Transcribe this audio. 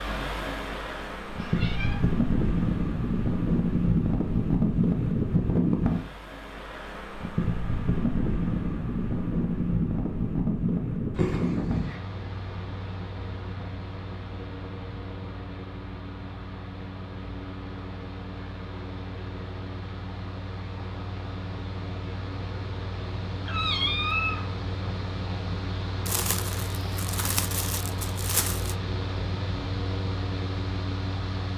(no speech)